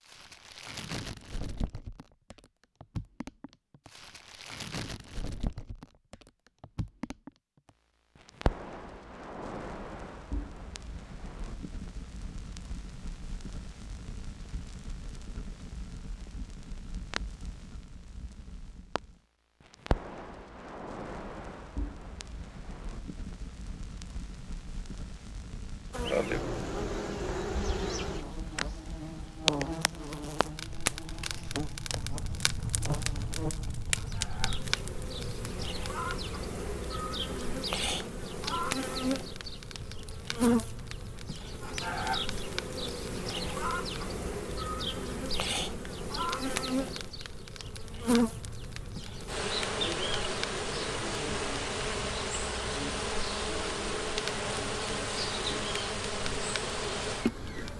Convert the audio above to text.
Valeu.